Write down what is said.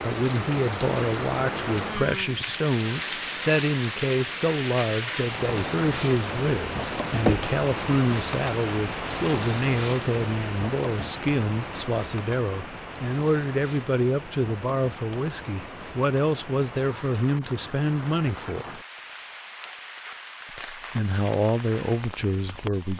when he had bought a watch with precious stones set in the case so large that they hurt his ribs, and a California saddle with silver nails and moleskin suasadero, and ordered everybody up to the bar for whiskey. What else was there for him to spend money for? And how all their overtures were